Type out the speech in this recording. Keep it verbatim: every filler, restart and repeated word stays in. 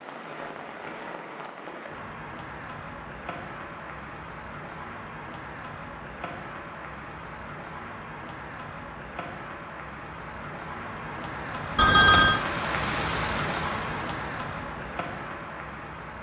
(no speech)